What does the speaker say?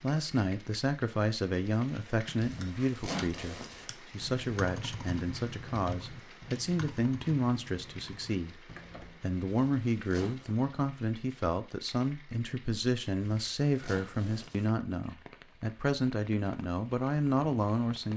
Last night the sacrifice of a young, affectionate, and beautiful creature to such a wretch and in such a cause had seemed a thing too monstrous to succeed, and the warmer he grew the more confident he felt that some interposition must save her from his. Do not know. At present I do not know, but I am not alone or single.